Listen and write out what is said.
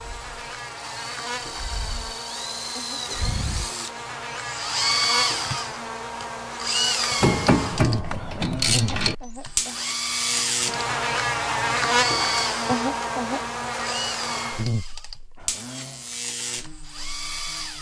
(no speech)